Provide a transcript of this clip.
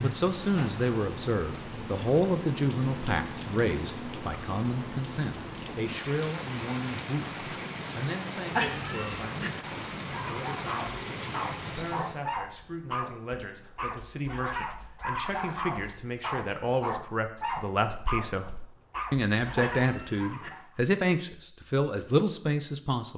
But so soon as they were observed, the whole of the juvenile pack raised, by common consent, a shrill and warning whoop, and then sank as it were by instinct before the sound of the whistle. Clarence sat there scrutinizing ledgers like a city merchant, and checking figures to make sure that all was correct to the last peso. In an abject attitude, as if anxious to fill as little space as possible.